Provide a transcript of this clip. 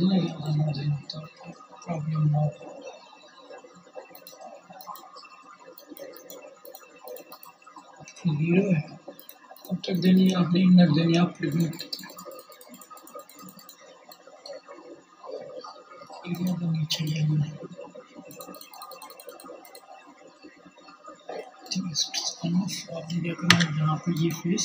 Problem now. Zero है, अब तक देनी आपने इनर देनी आप लिमिट नीचे लेना यहाँ पे ये फेस